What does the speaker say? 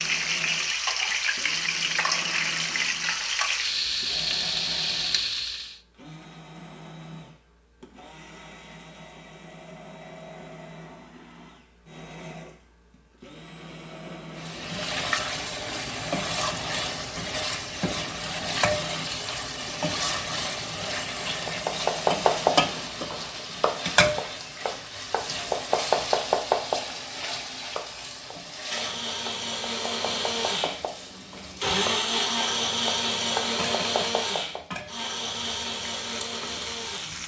(no speech)